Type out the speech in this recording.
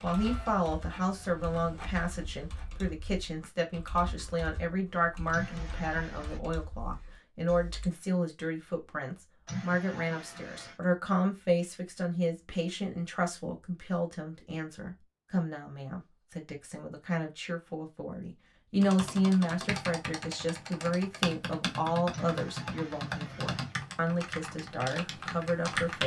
While he followed, the house served along the passage and through the kitchen, stepping cautiously on every dark mark in the pattern of the oilcloth, in order to conceal his dirty footprints. Margaret ran upstairs, but her calm face, fixed on his, patient and trustful, compelled him to answer. "Come now, ma'am," said Dixon, with a kind of cheerful authority. "You know, seeing Master Frederick is just the very thing of all others you're longing for." He fondly kissed his daughter, covered up her face.